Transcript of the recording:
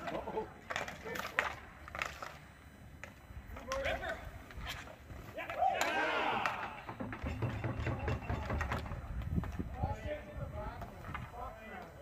(no speech)